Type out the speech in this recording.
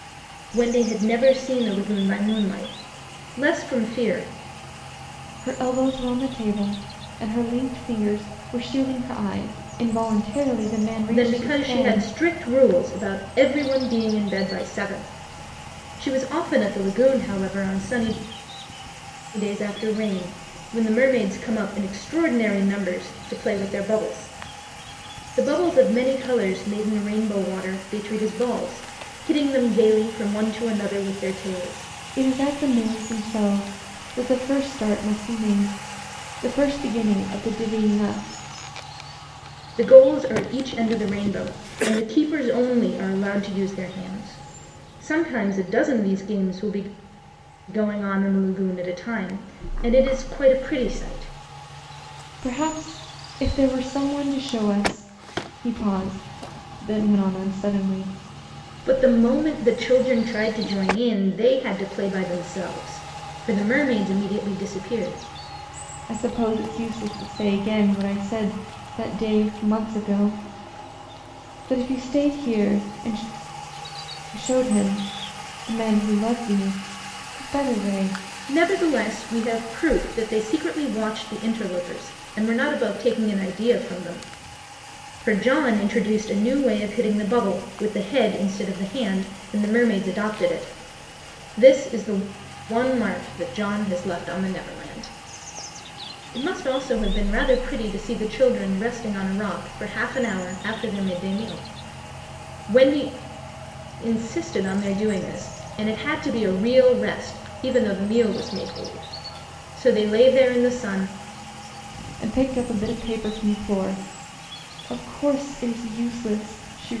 when they had never seen the lagoon by moonlight, less from fear. Her elbows were on the table, and her linked fingers were shielding her eyes. Involuntarily, the man reached his hand. Then because she had strict rules about everyone being in bed by 7. She was often at the lagoon, however, on sunny days after rain, when the mermaids come up in extraordinary numbers to play with their bubbles. The bubbles of many colors made in the rainbow water they treat as balls, hitting them gaily from one to another with their tails. It is at the nymphs themselves that the first start must be made, the first beginning of the divvying up. The goals are at each end of the rainbow, and the keepers only are allowed to use their hands. Sometimes a dozen of these games will be going on in the lagoon at a time, and it is quite a pretty sight. Perhaps if there were someone to show us. He paused, then went on unsteadily. But the moment the children tried to join in, they had to play by themselves, for the mermaids immediately disappeared. I suppose it's useless to say again what I said that day months ago. But if you stayed here and showed him the man who loved you, a better way. Nevertheless, we have proof that they secretly watched the interlopers, and were not above taking an idea from them. For John introduced a new way of hitting the bubble, with the head instead of the hand, and the mermaids adopted it. This is the one mark that John has left on the Neverland. It must also have been rather pretty to see the children resting on a rock for half an hour after their midday meal. Wendy insisted on their doing this, and it had to be a real rest, even though the meal was make-believe. So they lay there in the sun, and picked up a bit of paper from the floor. Of course it is useless, she